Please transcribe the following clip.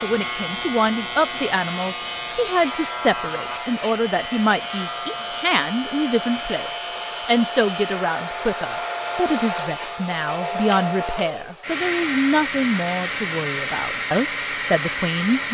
When it came to winding up the animals, he had to separate in order that he might use each hand in a different place, and so get around quicker. But it is wrecked now, beyond repair, so there is nothing more to worry about. "Oh," said the Queen.